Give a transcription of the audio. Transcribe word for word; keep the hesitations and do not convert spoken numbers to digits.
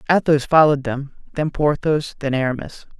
Athos followed them, then Porthos, then Aramis.